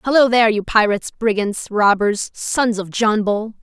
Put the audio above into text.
Hello there, you pirates, brigands, robbers, sons of John Bull.